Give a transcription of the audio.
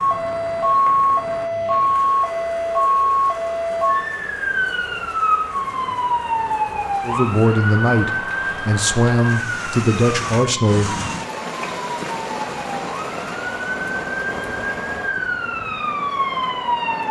Overboard in the night and swam to the Dutch arsenal.